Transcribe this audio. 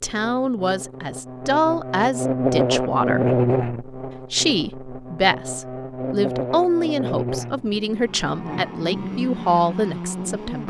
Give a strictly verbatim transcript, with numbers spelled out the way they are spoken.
town was as dull as ditch water. She, Bess, lived only in hopes of meeting her chum at Lakeview Hall the next September.